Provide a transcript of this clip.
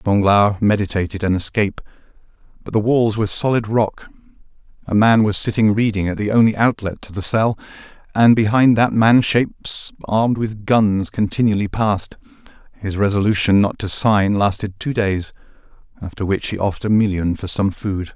Danglars meditated an escape, but the walls were solid rock. A man was sitting reading at the only outlet to the cell, and behind that man shapes armed with guns continually passed. His resolution not to sign lasted 2 days, after which he offered $1 million for some food.